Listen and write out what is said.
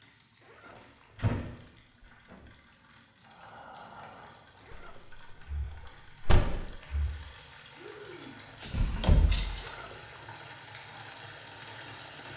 (no speech)